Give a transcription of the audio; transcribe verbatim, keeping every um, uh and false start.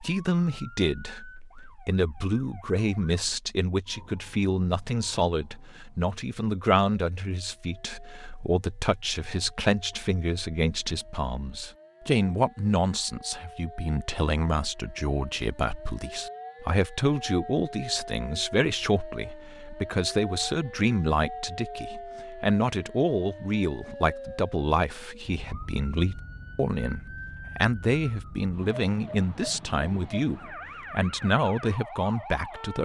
See them he did, in a blue-grey mist in which he could feel nothing solid, not even the ground under his feet, or the touch of his clenched fingers against his palms. Jane, what nonsense have you been telling Master Georgie about police? I have told you all these things very shortly, because they were so dreamlike to Dickie, and not at all real like the double life he had been born in. And they have been living in this time with you, and now they have gone back to their